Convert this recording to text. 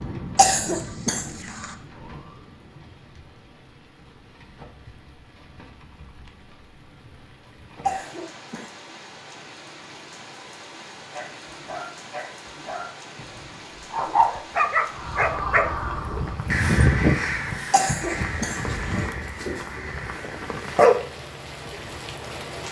(no speech)